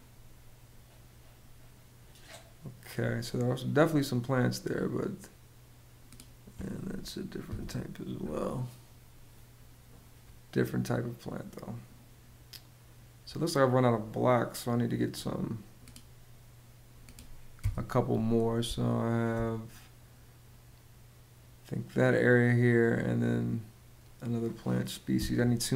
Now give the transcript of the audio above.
Okay, so there are definitely some plants there, but and that's a different type as well. Different type of plant though. So it looks like I've run out of black, so I need to get a couple more. So I have, I think that area here, and then another plant species. I need 2